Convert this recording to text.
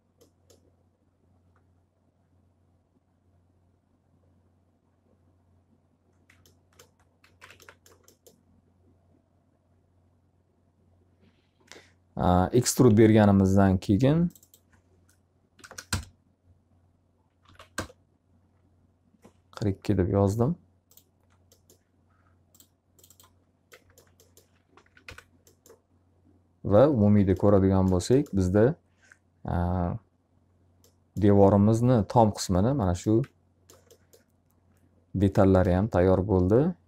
Extrude berganimizdan keyin (42) deb yozdim. Va umumiyda ko'radigan bo'lsak, bizda devorimizni tom qismini mana shu detallari ham tayyor bo'ldi.